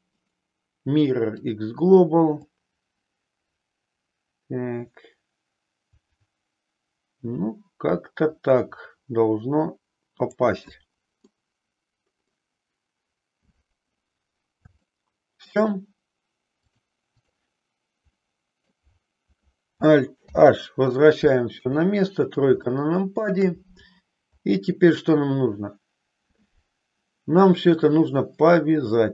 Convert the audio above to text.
Mirror X Global. Так. Ну, как-то так должно попасть. Все. Alt-H. Возвращаем все на место. Тройка на нампаде. И теперь что нам нужно? Нам все это нужно повязать.